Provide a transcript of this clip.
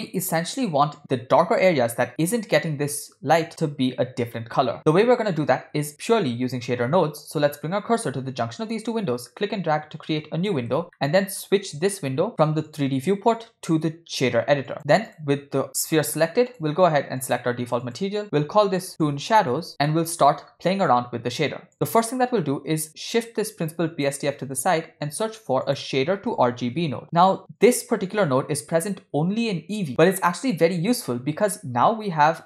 We essentially want the darker areas that isn't getting this light to be a different color. The way we're going to do that is purely using shader nodes. So let's bring our cursor to the junction of these two windows, click and drag to create a new window, and then switch this window from the 3D viewport to the shader editor. Then with the sphere selected, we'll go ahead and select our default material. We'll call this Toon Shadows, and we'll start playing around with the shader. The first thing that we'll do is shift this principled BSDF to the side and search for a shader to RGB node. Now, this particular node is present only in Eevee, but it's actually very useful because now we have